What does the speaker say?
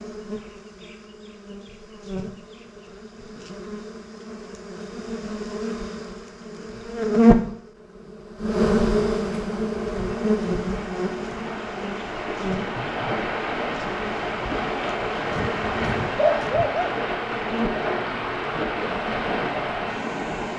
(no speech)